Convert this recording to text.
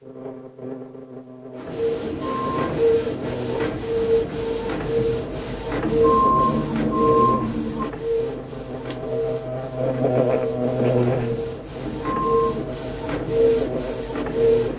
(no speech)